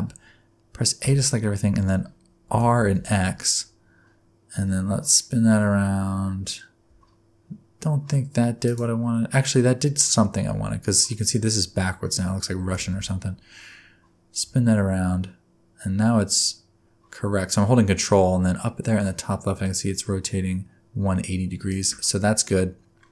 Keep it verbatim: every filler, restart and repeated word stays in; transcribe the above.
Press A to select everything, and then R and X. And then let's spin that around. Don't think that did what I wanted. Actually, that did something I wanted, because you can see this is backwards now. It looks like Russian or something. Spin that around, and now it's correct. So I'm holding control, and then up there in the top left, I can see it's rotating one hundred eighty degrees. So that's good.